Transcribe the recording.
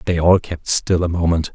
They all kept still a moment.